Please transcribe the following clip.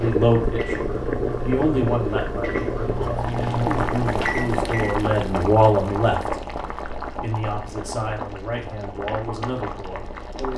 low pitch. The only one left. Door led in the wall on the left. In the opposite side on the right-hand wall was another door.